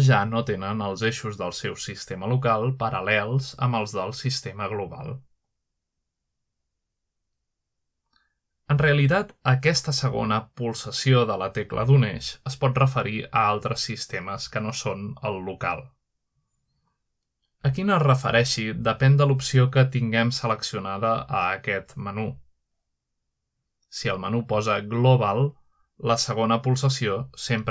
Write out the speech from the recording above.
ja no tenen els eixos del seu sistema local paral·lels amb els del sistema global. En realitat, aquesta segona pulsació de la tecla d'un eix es pot referir a altres sistemes que no són el local. A quin es refereixi depèn de l'opció que tinguem seleccionada a aquest menú. Si el menú posa Global, la segona pulsació sempre